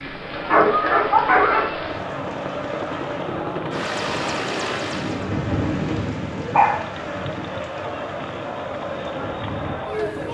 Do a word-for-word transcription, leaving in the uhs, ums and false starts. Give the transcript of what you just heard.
(no speech)